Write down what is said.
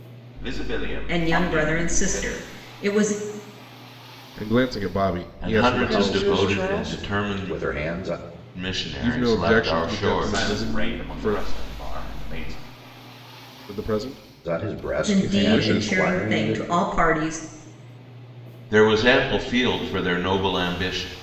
Visibilium. And young brother and sister. It was... And glancing at Bobby, and hundreds devoted and determined with their hands up. Missionaries left our shores. For the present? Is that his breast? Indeed, a cheering thing to all parties. There was ample field for their noble ambition.